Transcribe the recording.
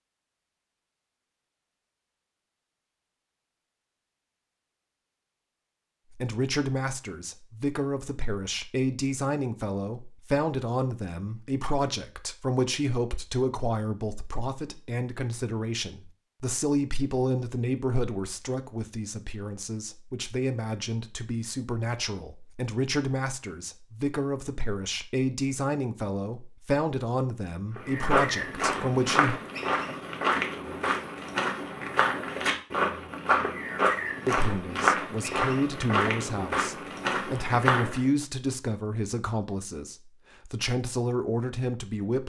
And Richard Masters, vicar of the parish, a designing fellow, founded on them a project from which he hoped to acquire both profit and consideration. The silly people in the neighborhood were struck with these appearances, which they imagined to be supernatural, and Richard Masters, vicar of the parish, a designing fellow, founded on them a project from which he was carried to Moore's house, and having refused to discover his accomplices, the Chancellor ordered him to be whipped